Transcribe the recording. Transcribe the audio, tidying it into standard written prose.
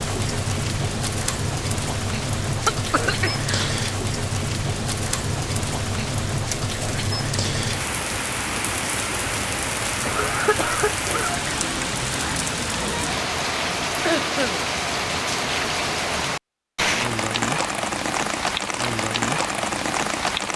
(no speech)